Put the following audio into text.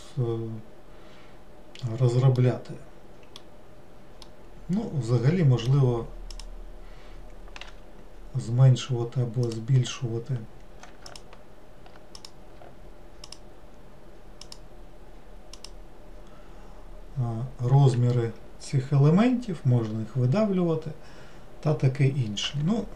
розробляти. Ну, взагалі, можливо, зменшувати або збільшувати розміри цих елементів, можна їх видавлювати та таке інше. Ну,